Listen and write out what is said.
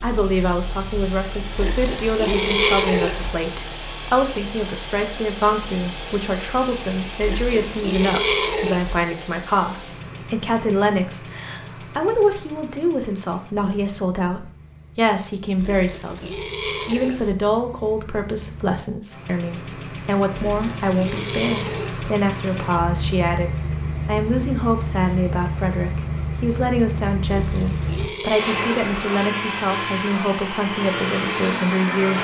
I believe I was talking with reference to a good deal that has been troubling us of late. I was thinking of the strikes we have gone through, which are troublesome and injurious things enough, as I am finding to my cost. And Captain Lennox, I wonder what he will do with himself now he has sold out. Yes, he came very seldom, even for the dull, cold purpose of lessons learning. And what's more, I won't be spared. Then after a pause, she added, I am losing hope sadly about Frederick. He is letting us down gently, but I can see that Mr. Lennox himself has no hope of hunting up the witnesses under a year's